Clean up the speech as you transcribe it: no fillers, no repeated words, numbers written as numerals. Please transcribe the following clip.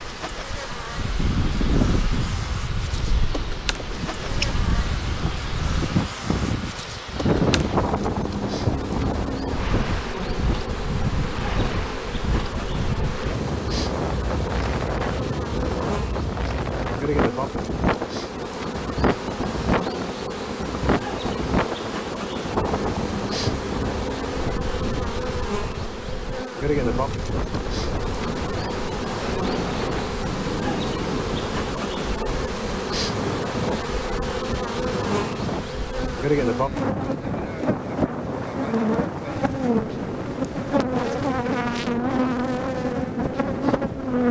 Gotta get the pump. Gotta get the pump. Gotta get the pump.